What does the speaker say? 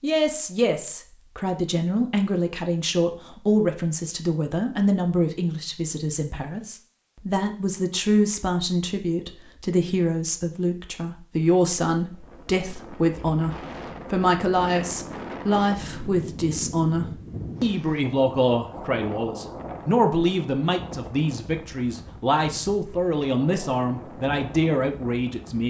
Yes, yes, cried the General, angrily cutting short all references to the weather and the number of English visitors in Paris. That was the true Spartan tribute to the heroes of Leuctra. For your son, death with honour. For my Callias, life with dishonour. "Ye brave Lochaw," cried Wallace, "nor believe the might of these victories lies so thoroughly on this arm that I dare outrage its maker.